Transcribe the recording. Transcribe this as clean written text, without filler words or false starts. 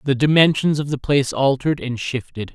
The dimensions of the place altered and shifted.